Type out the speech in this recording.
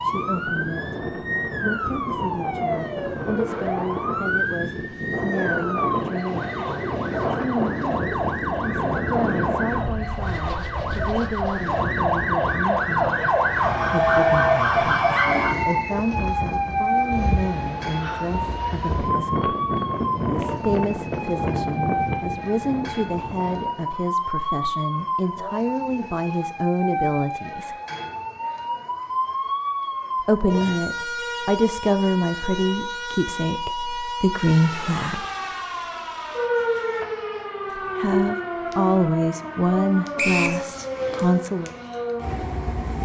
She opened it, looked at the signature, and discovered that it was Mary Drouet. Seeing this, he sat down side by side to read the letter before he gave anything else. It opened my eyes. I found myself following a man in the dress of an expert. This famous physician has risen to the head of his profession entirely by his own abilities. Opening it, I discover my pretty keepsake, the green flag. Have always one last consolation.